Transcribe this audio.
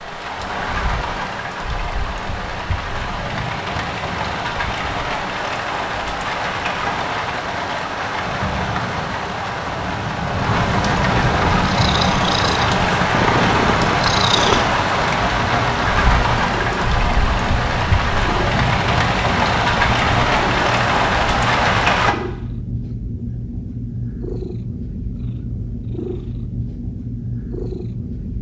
(no speech)